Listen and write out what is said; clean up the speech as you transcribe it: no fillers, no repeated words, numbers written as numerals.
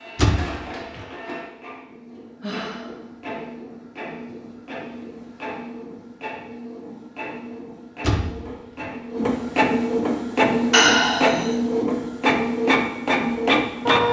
(no speech)